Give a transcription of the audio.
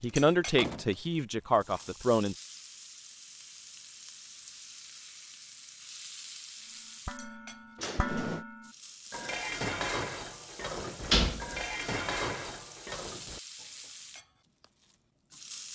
He can undertake to heave Jakark off the throne and...